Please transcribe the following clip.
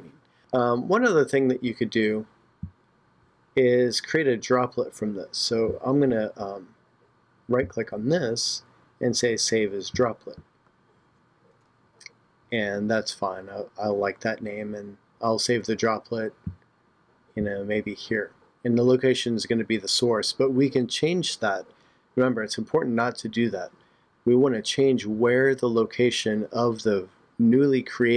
One other thing that you could do is create a droplet from this. So I'm going to right click on this and say save as droplet. And that's fine. I'll like that name, and I'll save the droplet, maybe here. And the location is going to be the source, but we can change that. Remember, it's important not to do that. We want to change where the location of the newly created